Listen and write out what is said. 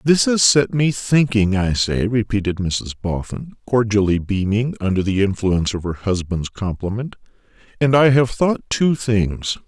"This has set me thinking, I say," repeated Mrs. Boffin, cordially beaming under the influence of her husband's compliment. "And I have thought 2 things.